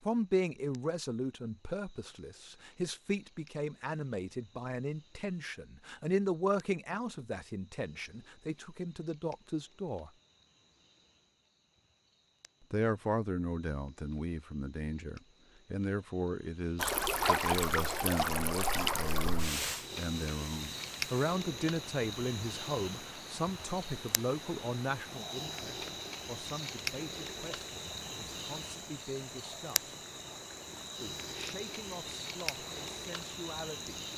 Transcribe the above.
From being irresolute and purposeless, his feet became animated by an intention, and in the working out of that intention they took him to the doctor's door. They are farther, no doubt, than we from the danger, and therefore it is that they are thus bent on working our ruin and their own. Around the dinner table in his home, some topic of local or national interest, or some debated question, is constantly being discussed. Shaking off sloth and sensuality